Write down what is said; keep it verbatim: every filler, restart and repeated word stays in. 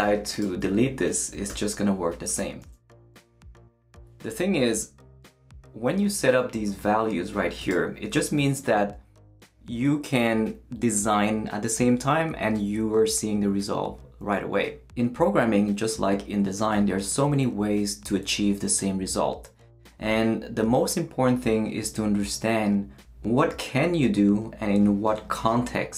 to delete this, it's just gonna work the same. The thing is, when you set up these values right here, it just means that you can design at the same time and you are seeing the result right away. In programming, just like in design, there are so many ways to achieve the same result. And the most important thing is to understand what can you do and in what context.